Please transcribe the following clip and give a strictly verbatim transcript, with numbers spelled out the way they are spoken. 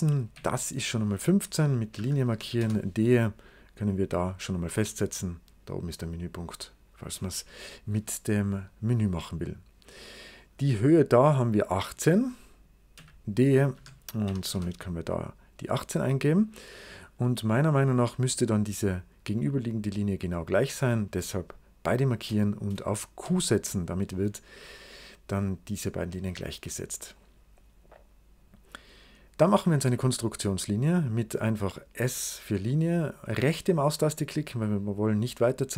Das ist schon einmal fünfzehn. Mit Linie markieren, D können wir da schon einmal festsetzen. Da oben ist der Menüpunkt, falls man es mit dem Menü machen will. Die Höhe da haben wir achtzehn. D und somit können wir da die achtzehn eingeben. Und meiner Meinung nach müsste dann diese gegenüberliegende Linie genau gleich sein. Deshalb beide markieren und auf Q setzen. Damit wird dann diese beiden Linien gleichgesetzt. Dann machen wir uns eine Konstruktionslinie mit einfach S für Linie, rechte Maustaste klicken, weil wir wollen nicht weiter zeigen.